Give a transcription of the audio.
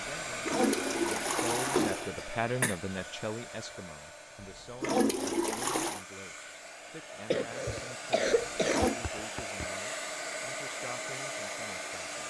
Sewn after the pattern of the Netchelli Eskimo, and the sewing is and blade, thick and fast and cold, breeches and white, winter stockings and summer stockings.